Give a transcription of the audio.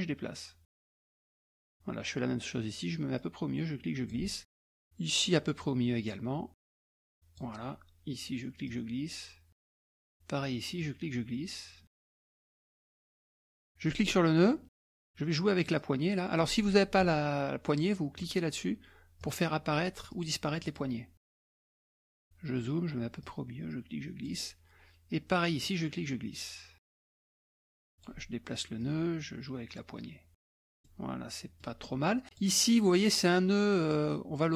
je déplace. Voilà, je fais la même chose ici, je me mets à peu près au milieu, je clique, je glisse. Ici à peu près au milieu également. Voilà, ici je clique, je glisse. Pareil ici, je clique, je glisse. Je clique sur le nœud, je vais jouer avec la poignée là. Alors si vous n'avez pas la poignée, vous cliquez là-dessus pour faire apparaître ou disparaître les poignées. Je zoome, je mets à peu près au milieu, je clique, je glisse. Et pareil ici, je clique, je glisse. Je déplace le nœud, je joue avec la poignée. Voilà, c'est pas trop mal. Ici, vous voyez, c'est un nœud, on va le